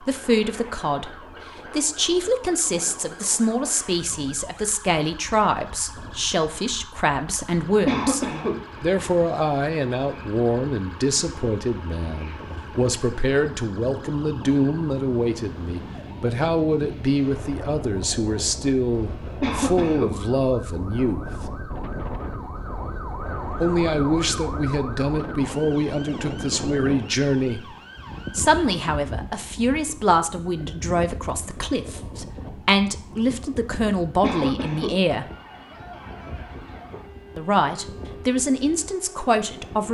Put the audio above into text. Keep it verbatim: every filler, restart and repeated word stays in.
The food of the cod. This chiefly consists of the smaller species of the scaly tribes, shellfish, crabs, and worms. Therefore I, an outworn and disappointed man, was prepared to welcome the doom that awaited me. But how would it be with the others who were still full of love and youth? Only I wish that we had done it before we undertook this weary journey. Suddenly, however, a furious blast of wind drove across the cliff and lifted the colonel bodily in the air. On the right, there is an instance quoted of